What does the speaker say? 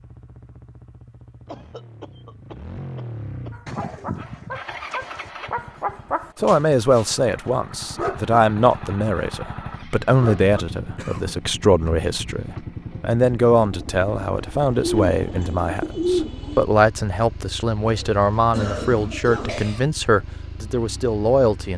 So I may as well say at once that I am not the narrator, but only the editor of this extraordinary history, and then go on to tell how it found its way into my hands. But Ladson helped the slim-waisted Armand in a frilled shirt to convince her that there was still loyalty